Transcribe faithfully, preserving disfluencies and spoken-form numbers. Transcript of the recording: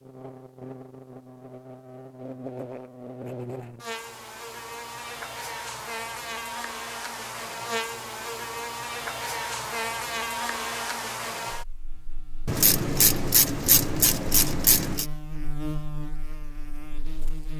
(no speech)